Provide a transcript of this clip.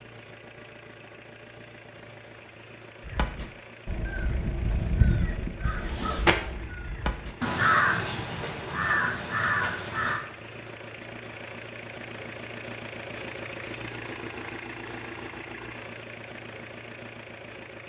(no speech)